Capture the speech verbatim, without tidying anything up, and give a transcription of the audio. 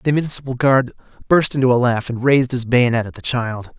The municipal guard burst into a laugh and raised his bayonet at the child.